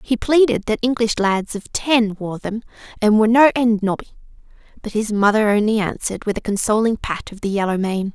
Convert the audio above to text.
He pleaded that English lads of 10 wore them, and were no end nobby, but his mother only answered with a consoling pat of the yellow mane.